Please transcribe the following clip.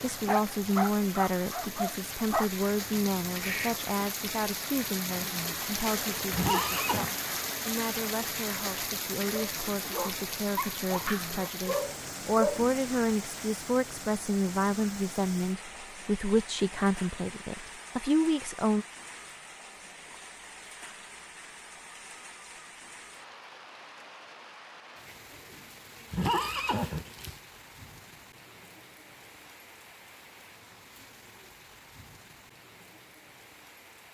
This would also do more inveterate, because his tempered words and manner were such as, without accusing her, compelled her to refuse herself. It neither left her hope that the odious portrait was the caricature of his prejudice, or afforded her an excuse for expressing the violent resentment with which she contemplated it. A few weeks only.